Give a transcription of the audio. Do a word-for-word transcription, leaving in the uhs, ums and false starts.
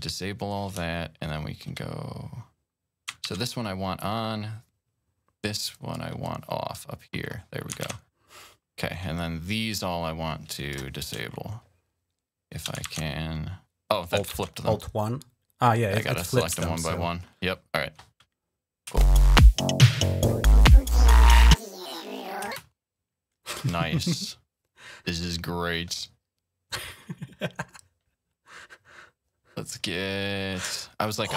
disable all that, and then we can go. So this one I want on, this one I want off up here. There we go. Okay, and then these all I want to disable. If I can. Oh, that alt, flipped them. Alt one. Ah, yeah. I it, gotta it select them, them one by so. one. Yep. All right. Cool. Nice. This is great. Let's get. I was like,